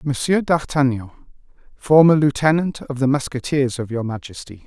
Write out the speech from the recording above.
Monsieur d'Artagnan, former lieutenant of the Musketeers of your Majesty.